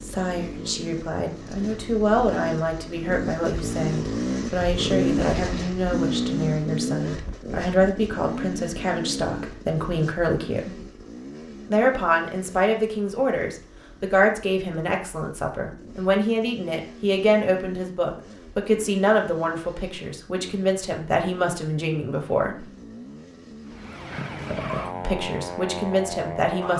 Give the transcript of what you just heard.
Sire, she replied, I know too well what I am like to be hurt by what you say, but I assure you that I have no wish to marry your son. I had rather be called Princess Cabbage-Stalk than Queen Curlicue. Thereupon, in spite of the king's orders, the guards gave him an excellent supper, and when he had eaten it, he again opened his book, but could see none of the wonderful pictures, which convinced him that he must have been dreaming before.